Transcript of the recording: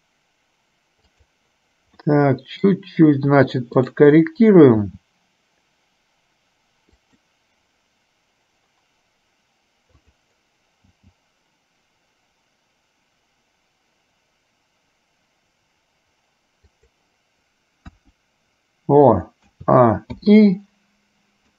Так, чуть-чуть, значит, подкорректируем. И